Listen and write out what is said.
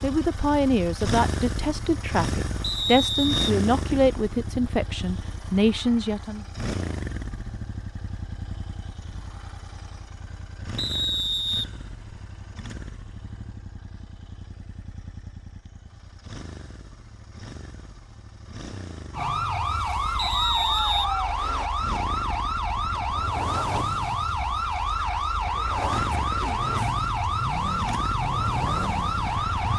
They were the pioneers of that detested traffic, destined to inoculate with its infection nations yet